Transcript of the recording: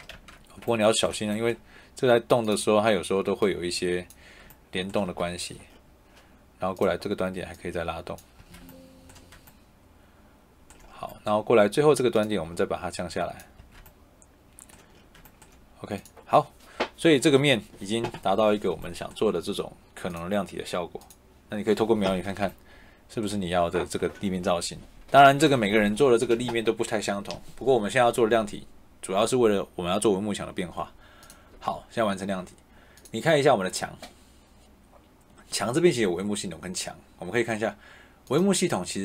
不过你要小心啊，因为这在动的时候，它有时候都会有一些联动的关系。然后过来这个端点还可以再拉动。好，然后过来最后这个端点，我们再把它降下来。OK， 好，所以这个面已经达到一个我们想做的这种可能量体的效果。那你可以透过瞄你看看，是不是你要的这个立面造型。当然，这个每个人做的这个立面都不太相同。不过我们现在要做的量体，主要是为了我们要做文幕墙的变化。好，现在完成量体。你看一下我们的墙，墙这边其实有微幕系统跟墙，我们可以看一下微幕系统其实